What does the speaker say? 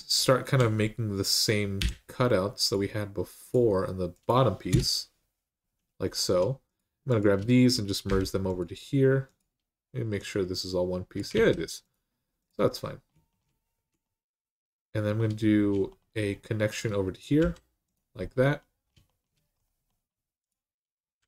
start kind of making the same cutouts that we had before on the bottom piece, like so. I'm going to grab these and just merge them over to here. And make sure this is all one piece. Yeah, it is. So that's fine. And then I'm going to do a connection over to here, like that.